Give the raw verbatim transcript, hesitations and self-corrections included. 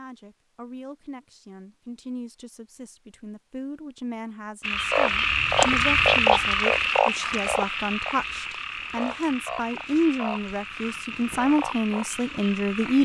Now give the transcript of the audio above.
magic, a real connection continues to subsist between the food which a man has in his stomach and the refuse of it which he has left untouched, and hence by injuring the refuse you can simultaneously injure the eater.